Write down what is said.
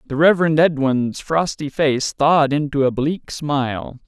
The Reverend Edwin's frosty face thawed into a bleak smile.